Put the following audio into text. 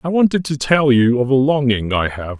I wanted to tell you of a longing I have